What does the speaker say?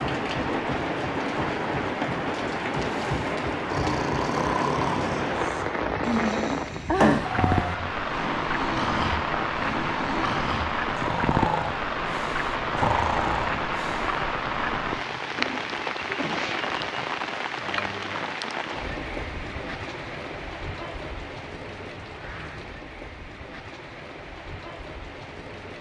(no speech)